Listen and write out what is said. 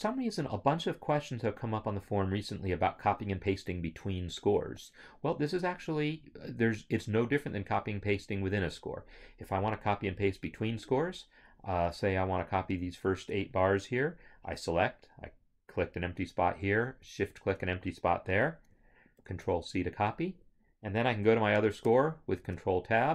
some reason, a bunch of questions have come up on the forum recently about copying and pasting between scores. Well, this is actually, it's no different than copying and pasting within a score. If I want to copy and paste between scores, say I want to copy these first 8 bars here, I select, I click an empty spot here, shift-click an empty spot there, Control-C to copy, and then I can go to my other score with Control-Tab,